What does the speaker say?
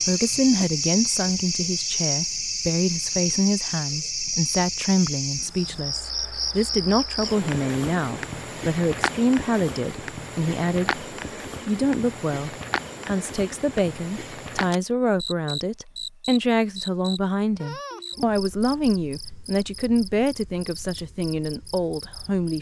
Ferguson had again sunk into his chair, buried his face in his hands, and sat trembling and speechless. This did not trouble him any now, but her extreme pallor did, and he added, "You don't look well." Hans takes the bacon, ties a rope around it, and drags it along behind him. "Oh, I was loving you, and that you couldn't bear to think of such a thing in an old, homely